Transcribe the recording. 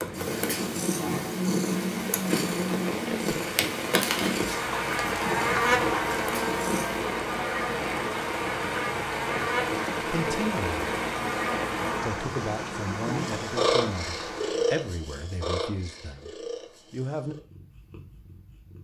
About from one editor to another. Everywhere they refused them. You have